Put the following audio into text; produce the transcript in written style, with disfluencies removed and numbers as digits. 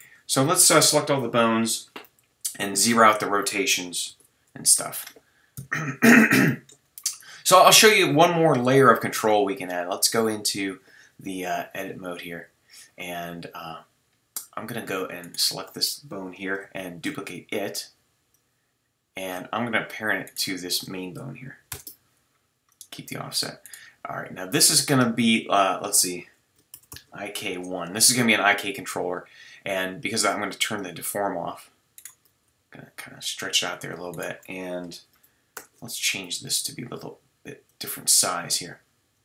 So let's select all the bones and zero out the rotations and stuff. So I'll show you one more layer of control we can add. Let's go into the edit mode here, and I'm going to go and select this bone here and duplicate it, and I'm going to parent it to this main bone here. Keep the offset. Alright, now this is going to be, let's see, IK1. This is going to be an IK controller, and because of that I'm going to turn the deform off. I'm going to kind of stretch it out there a little bit, and let's change this to be a little bit different size here.